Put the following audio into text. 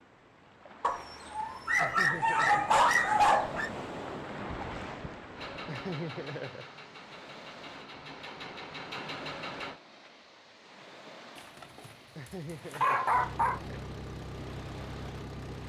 (no speech)